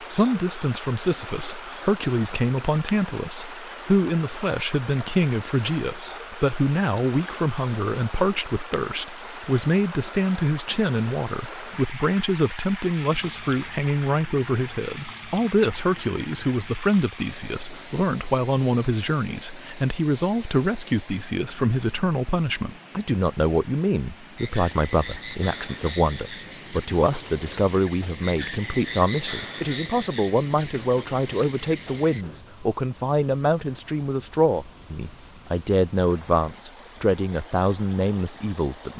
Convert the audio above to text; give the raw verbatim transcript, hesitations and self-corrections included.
Some distance from Sisyphus, Hercules came upon Tantalus, who in the flesh had been king of Phrygia, but who now, weak from hunger and parched with thirst, was made to stand to his chin in water, with branches of tempting luscious fruit hanging ripe over his head. All this Hercules, who was the friend of Theseus, learnt while on one of his journeys, and he resolved to rescue Theseus from his eternal punishment. "I do not know what you mean," replied my brother, in accents of wonder. "But to us the discovery we have made completes our mission. It is impossible. One might as well try to overtake the winds, or confine a mountain stream with a straw." I dared no advance, dreading a thousand nameless evils that